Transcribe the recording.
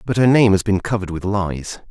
but her name has been covered with lies.